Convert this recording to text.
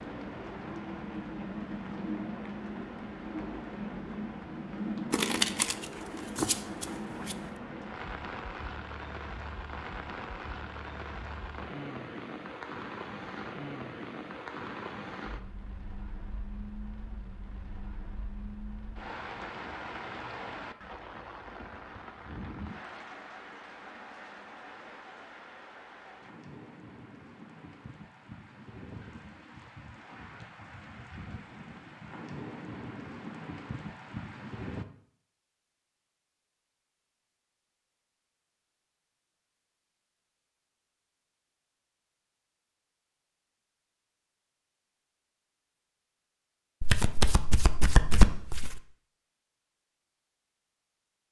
(no speech)